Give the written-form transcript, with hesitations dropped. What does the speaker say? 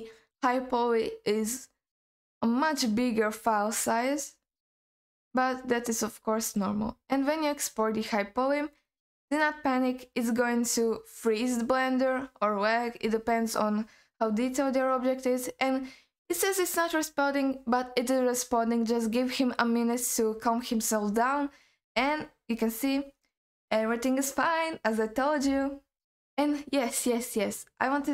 hypo is a much bigger file size, but that is of course normal. And when you export the HyPoly, do not panic, it's going to freeze the Blender or lag, it depends on how detailed your object is, and it says it's not responding, but it is responding. Just give him a minute to calm himself down, and you can see everything is fine, as I told you. And yes, I wanted